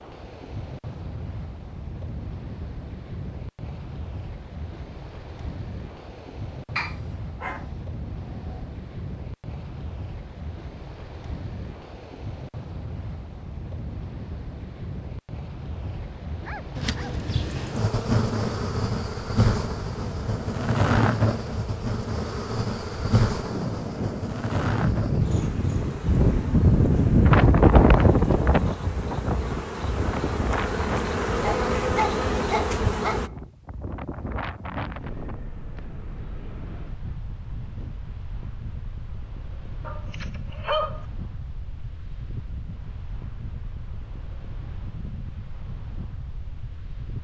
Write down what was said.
(no speech)